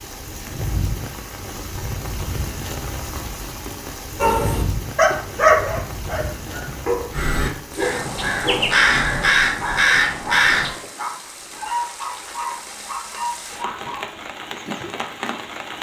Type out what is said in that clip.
(no speech)